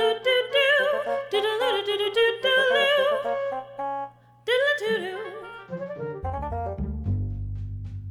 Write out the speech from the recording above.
(no speech)